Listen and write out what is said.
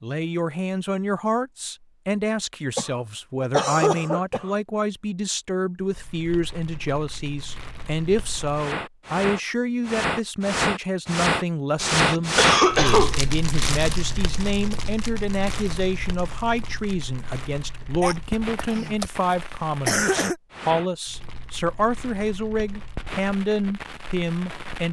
Lay your hands on your hearts, and ask yourselves whether I may not likewise be disturbed with fears and jealousies, and if so, I assure you that this message has nothing less than them, and in His Majesty's name entered an accusation of high treason against Lord Kimbleton and 5 commoners, Hollis, Sir Arthur Hazelrig, Hamden, Pym, and